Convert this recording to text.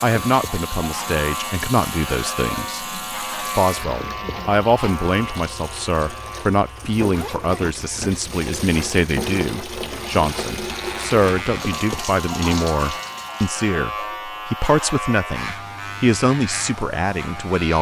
I have not been upon the stage and cannot do those things. Boswell. I have often blamed myself, sir, for not feeling for others as sensibly as many say they do. Johnson. Sir, don't be duped by them anymore. Sincere. He parts with nothing. He is only superadding to what he already